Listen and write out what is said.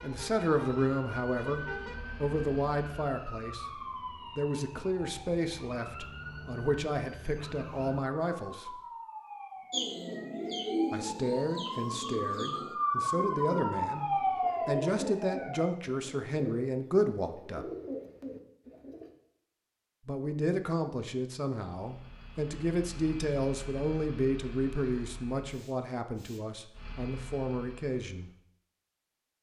In the center of the room, however, over the wide fireplace, there was a clear space left on which I had fixed up all my rifles. I stared and stared, and so did the other man, and just at that juncture Sir Henry and Good walked up. But we did accomplish it somehow, and to give its details would only be to reproduce much of what happened to us on the former occasion.